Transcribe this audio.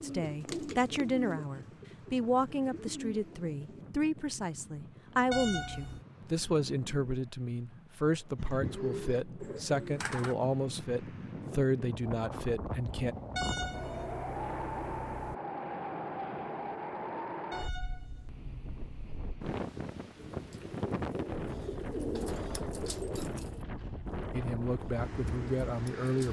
Day. That's your dinner hour. Be walking up the street at 3 precisely. I will meet you. This was interpreted to mean, first, the parts will fit. Second, they will almost fit. Third, they do not fit and can't. Made him look back with regret on the earlier